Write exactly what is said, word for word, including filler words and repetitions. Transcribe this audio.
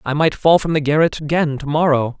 I might fall from the garret again tomorrow.